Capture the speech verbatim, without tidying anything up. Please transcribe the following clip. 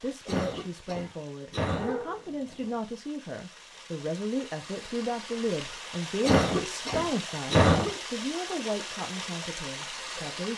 This time she sprang forward, and her confidence did not deceive her. The resolute effort threw back the lid, and gave its satisfied to view of a white cotton counterpane, properly